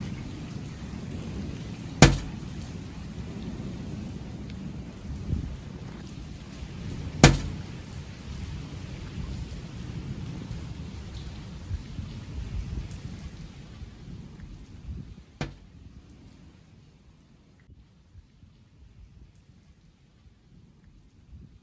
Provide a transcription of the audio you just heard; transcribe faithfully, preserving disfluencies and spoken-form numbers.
(no speech)